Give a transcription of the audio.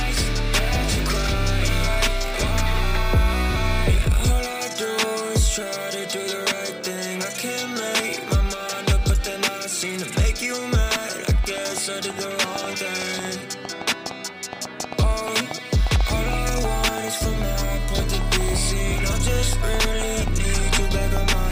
(no speech)